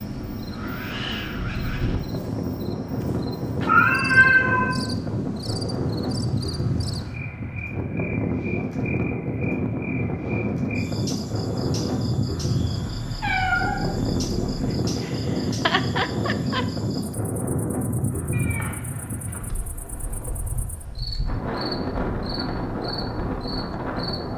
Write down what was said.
(no speech)